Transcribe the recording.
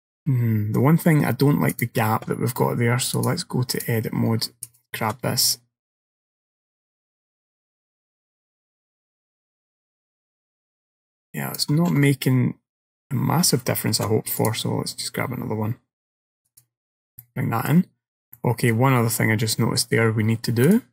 The one thing, I don't like the gap that we've got there, so let's go to edit mode, grab this. Yeah, it's not making a massive difference I hoped for, so let's just grab another one. Bring that in. Okay, one other thing I just noticed there we need to do